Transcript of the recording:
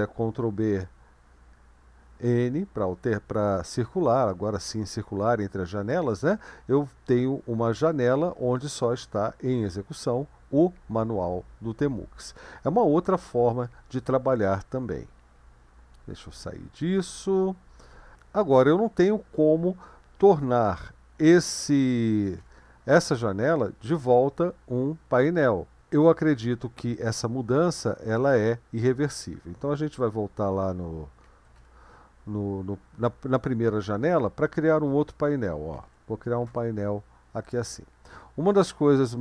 Ctrl B, N para circular, agora sim circular entre as janelas, né? Eu tenho uma janela onde só está em execução o manual do Tmux. É uma outra forma de trabalhar também. Deixa eu sair disso. Agora, eu não tenho como tornar essa janela de volta um painel. Eu acredito que essa mudança ela é irreversível. Então a gente vai voltar lá na primeira janela para criar um outro painel. Ó. Vou criar um painel aqui assim. Uma das coisas